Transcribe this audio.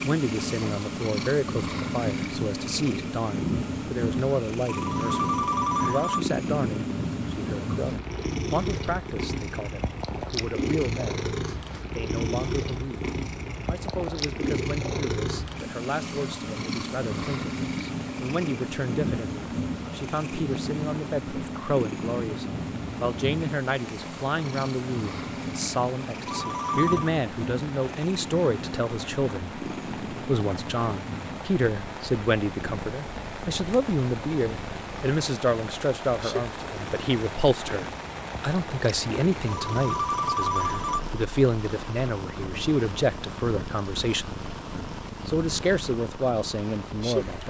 Wendy was sitting on the floor very close to the fire so as to see to darn, for there was no other light in the nursery, and while she sat darning she heard a crow. Want of practice, they called him, who would have reeled then, but they no longer believed. I suppose it was because Wendy knew this that her last words to him were these rather plaintive ones. When Wendy returned diffidently, she found Peter sitting on the bedclothes crowing gloriously, while Jane in her nightie was flying round the room in solemn ecstasy. Bearded man who doesn't know any story to tell his children was once John. "Peter," said Wendy the comforter, "I should love you in the beer," and Mrs. Darling stretched out her arms to him, but he repulsed her. "I don't think I see anything tonight," says Winter, with a feeling that if Nana were here she would object to further conversation. So it is scarcely worth while saying anything more about that.